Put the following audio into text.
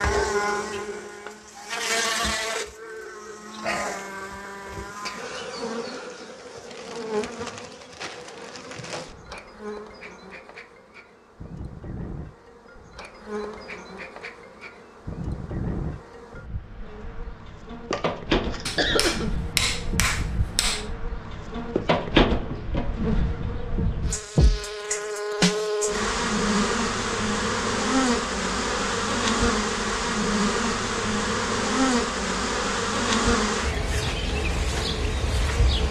(no speech)